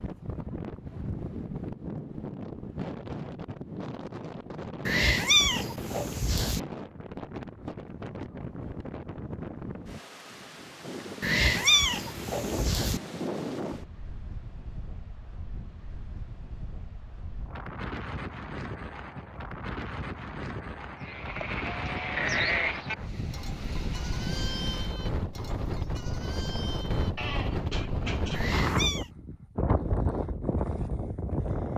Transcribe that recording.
(no speech)